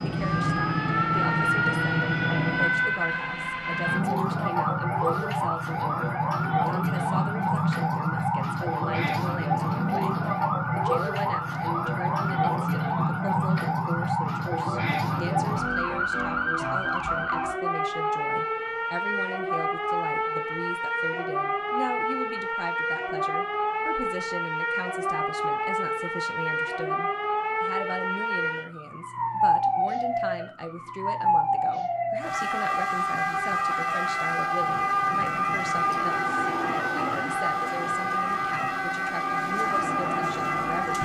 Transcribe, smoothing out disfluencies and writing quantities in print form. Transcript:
The carriage stopped. The officer descended and approached the guardhouse. A dozen soldiers came out and formed themselves in order. Dantes saw the reflection of their muskets when the light of the lamps went away. The jailer went out and returned in an instant with a corporal and 4 soldiers. Dancers, players, talkers all uttered an exclamation of joy. Everyone inhaled with delight the breeze that floated in. No, you will be deprived of that pleasure. Her position in the Count's establishment is not sufficiently understood. I had about 1 million in their hands, but, warned in time, I withdrew it a month ago. Perhaps he cannot reconcile himself to the French style of living, and might prefer something else. I already said that there was something in the Count which attracted universal attention wherever